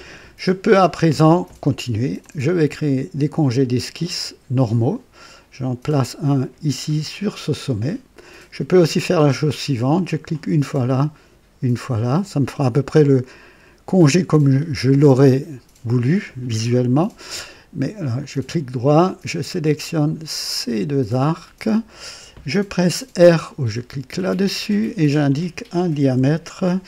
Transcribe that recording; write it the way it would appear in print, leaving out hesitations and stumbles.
Je peux à présent continuer. Je vais créer des congés d'esquisse normaux. J'en place un ici sur ce sommet. Je peux aussi faire la chose suivante. Je clique une fois là, une fois là. Ça me fera à peu près le congé comme je l'aurais voulu visuellement. Mais là, je clique droit, je sélectionne ces deux arcs. Je presse R ou je clique là-dessus et j'indique un diamètre